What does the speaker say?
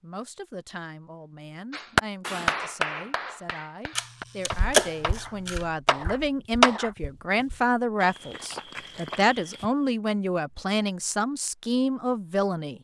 "Most of the time, old man, I am glad to say," said I. "There are days when you are the living image of your grandfather Raffles, but that is only when you are planning some scheme of villainy.